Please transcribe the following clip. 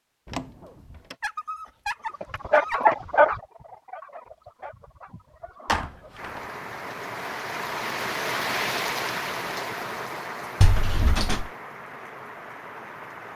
(no speech)